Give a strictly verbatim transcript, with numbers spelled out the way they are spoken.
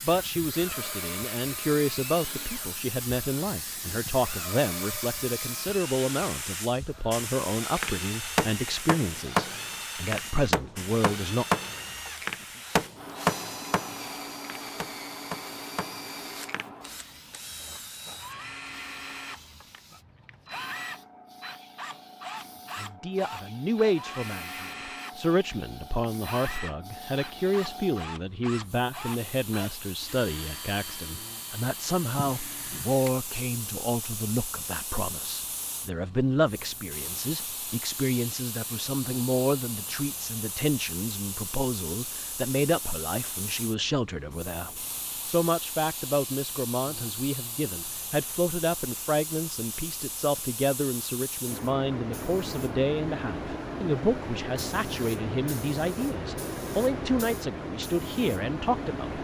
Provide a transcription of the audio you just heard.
But she was interested in and curious about the people she had met in life, and her talk of them reflected a considerable amount of light upon her own upbringing and experiences. And at present, the world is not... idea of a new age for mankind. Sir Richmond, upon the hearthrug, had a curious feeling that he was back in the headmaster's study at Caxton, and that somehow war came to alter the look of that promise. There have been love experiences, experiences that were something more than the treats and attentions and proposals that made up her life when she was sheltered over there. So much fact about Miss Grammont as we have given had floated up in fragments and pieced itself together in Sir Richmond's mind in the course of a day and a half, in a book which has saturated him in these ideas. Only two nights ago we stood here and talked about it.